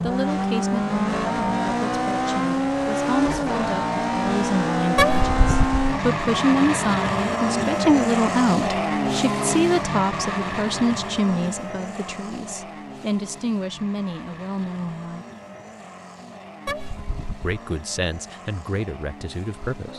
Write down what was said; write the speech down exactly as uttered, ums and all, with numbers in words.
The little casement window in Robert's bright chimney was almost filled up with rose and vine branches, but pushing them aside and stretching a little out, she could see the tops of the parsonage chimneys above the trees, and distinguish many a well-known one. Great good sense and greater rectitude of purpose.